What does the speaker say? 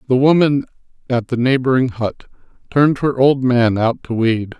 The woman at the neighboring hut turned her old man out to weed.